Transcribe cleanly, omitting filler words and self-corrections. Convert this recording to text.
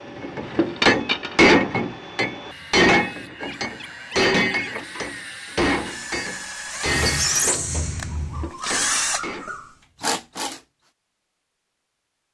(no speech)